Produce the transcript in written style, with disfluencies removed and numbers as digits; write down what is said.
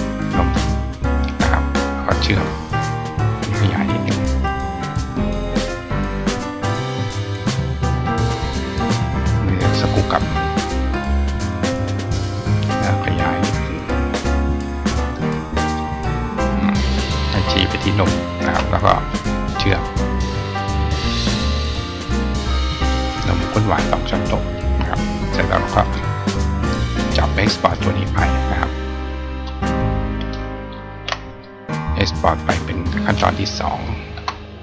นมนะครับก็เชื่อมขยายนิดนึงสกรูกลับแล้วขยายให้ชี้ไปที่นมนะครับแล้วก็เชื่อมนมข้นหวาน2 ช้อนโต๊ะนะครับเสร็จแล้วเราก็จับ export ตัวนี้ไปนะครับ export ไปเป็นขั้นตอนที่2